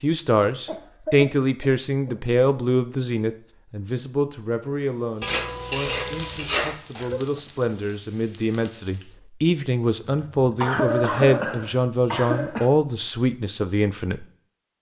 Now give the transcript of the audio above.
Few stars, daintily piercing the pale blue of the zenith, and visible to reverie alone, formed incontestable little splendours amid the immensity. Evening was unfolding over the head of Jean Valjean all the sweetness of the infinite.